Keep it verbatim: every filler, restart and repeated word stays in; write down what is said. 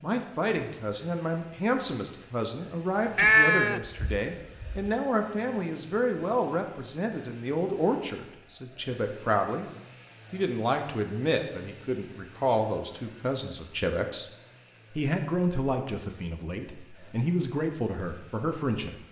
My fighting cousin and my handsomest cousin arrived together yesterday, and now our family is very well represented in the Old Orchard," said Chebec proudly. He didn't like to admit that he couldn't recall those two cousins of Chebec's. He had grown to like Josephine of late, and he was grateful to her for her friendship.